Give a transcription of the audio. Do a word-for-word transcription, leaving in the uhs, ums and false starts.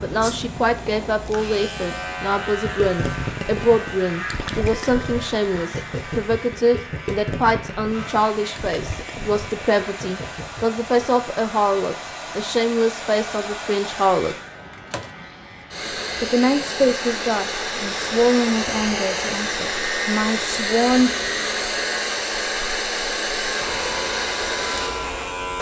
But now she quite gave up all the effort. Now it was a grin, a broad grin. It was something shameless, provocative in that quite unchildish face. It was depravity. It was the face of a harlot, the shameless face of a French harlot. But the knight's face was dark and swollen with anger as he answered, "My sworn..."